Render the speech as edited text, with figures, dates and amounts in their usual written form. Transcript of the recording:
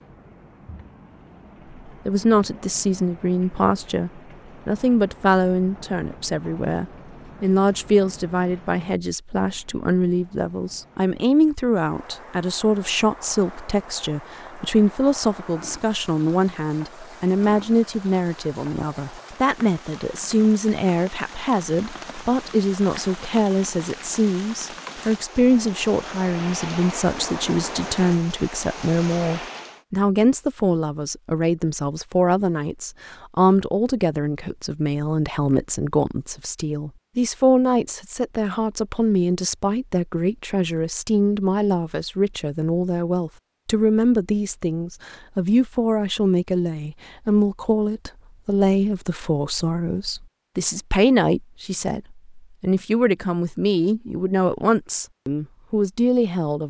There was not at this season a green pasture, nothing but fallow and turnips everywhere, in large fields divided by hedges plashed to unrelieved levels. I'm aiming throughout at a sort of shot silk texture between philosophical discussion on the one hand and imaginative narrative on the other. That method assumes an air of haphazard, but it is not so careless as it seems. Her experience of short hirings had been such that she was determined to accept no more. Now against the 4 lovers arrayed themselves 4 other knights, armed altogether in coats of mail and helmets and gauntlets of steel. These 4 knights had set their hearts upon me, and despite their great treasure esteemed my love as richer than all their wealth. To remember these things, of you 4 I shall make a lay, and will call it the Lay of the 4 Sorrows. "This is pay night," she said, "and if you were to come with me, you would know at once." Who was dearly held of